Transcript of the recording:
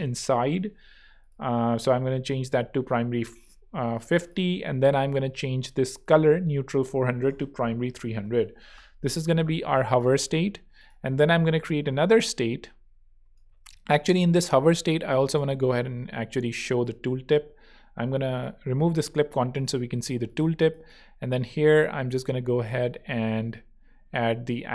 inside. So I'm going to change that to primary 50, and then I'm going to change this color neutral 400 to primary 300. This is going to be our hover state, and then I'm going to create another state. Actually, in this hover state, I also want to go ahead and actually show the tooltip. I'm going to remove this clip content so we can see the tooltip, and then here I'm just going to go ahead and add the